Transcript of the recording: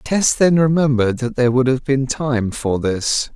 Tess then remembered that there would have been time for this.